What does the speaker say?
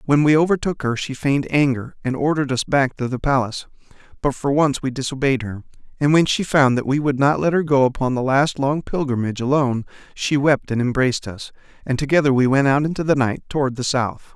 When we overtook her, she feigned anger and ordered us back to the palace. But for once we disobeyed her. And when she found that we would not let her go upon the last long pilgrimage alone, she wept and embraced us, and together we went out into the night toward the south.